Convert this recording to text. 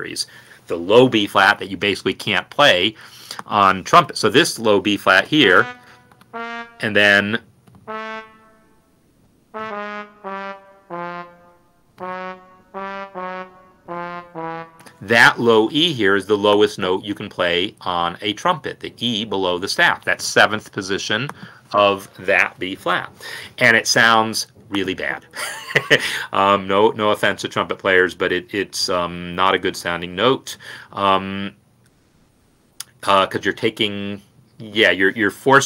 the low B flat that you basically can't play on trumpet. So this low B flat here, and then that low E here is the lowest note you can play on a trumpet, the E below the staff, that 7th position of that B flat. And it sounds really bad. No offense to trumpet players, but it's not a good sounding note, because you're taking, you're forcing